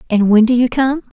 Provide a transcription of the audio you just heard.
And when do you come?